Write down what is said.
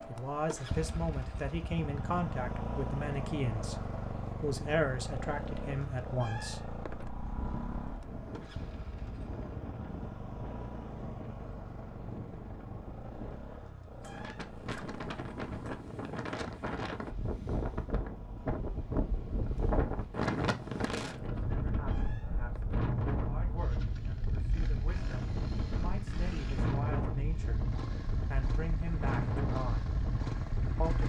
It was at this moment that he came in contact with the Manichaeans, whose errors attracted him at once. Bring him back to God.